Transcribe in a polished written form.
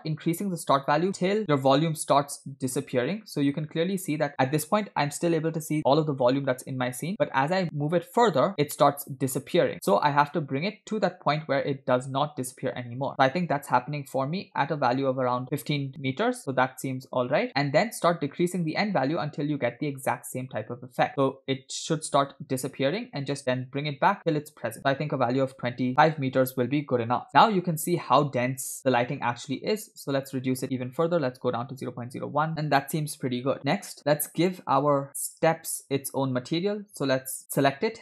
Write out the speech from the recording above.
increasing the start value till your volume starts disappearing. So you can clearly see that at this point, I'm still able to see all of the volume that's in my scene. But as I move it further, it starts disappearing. So I have to bring it to that point where it does not disappear anymore. So I think that's happening for me at a value of around 15 meters. So that seems all right. And then start decreasing the end value until you get the exact same type of effect. So it should start disappearing and just then bring it back till it's present. So I think a value of 25 meters will be good enough. Now you can see how dense the lighting actually is. So let's reduce it even further. Let's go down to 0.01 and that seems pretty good. Next, let's give our steps its own material. So let's select it